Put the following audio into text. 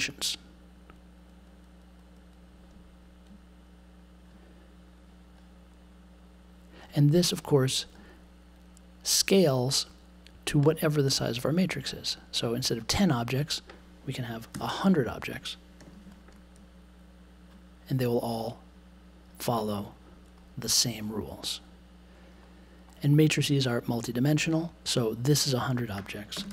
And this, of course, scales to whatever the size of our matrix is. So instead of 10 objects, we can have 100 objects. And they will all follow the same rules. And matrices are multidimensional, so this is 100 objects.